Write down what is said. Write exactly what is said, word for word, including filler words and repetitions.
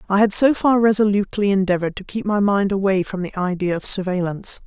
I had so far resolutely endeavoured to keep my mind away from the idea of surveillance,